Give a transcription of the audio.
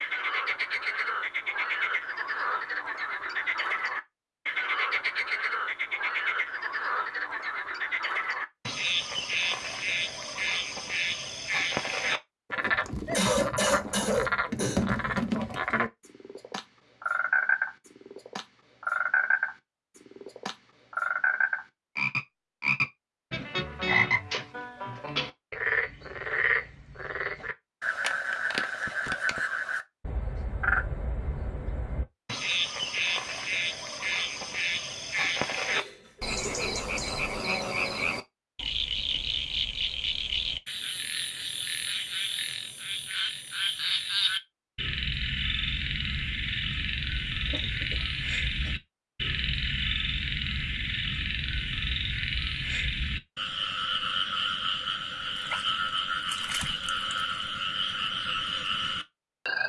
(no speech)